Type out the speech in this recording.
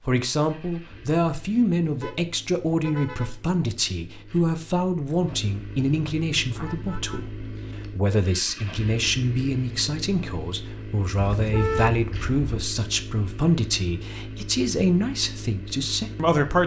For example, there are few men of extraordinary profundity who are found wanting in an inclination for the bottle, whether this inclination be an exciting cause, or rather a valid proof of such profundity, it is a nice thing to say. From other parts